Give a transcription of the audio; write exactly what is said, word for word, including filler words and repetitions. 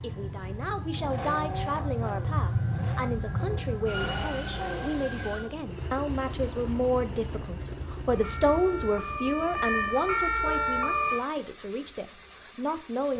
If we die now, we shall die traveling our path, and in the country where we perish, we may be born again. Now matters were more difficult, for the stones were fewer, and once or twice we must slide to reach there, not knowing